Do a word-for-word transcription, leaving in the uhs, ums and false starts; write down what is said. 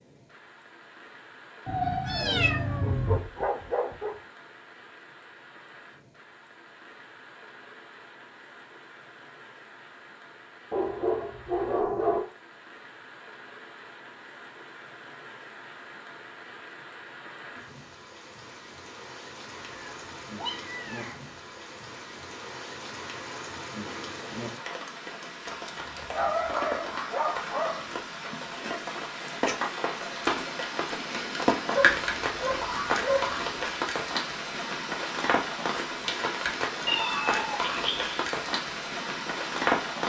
No, no, no.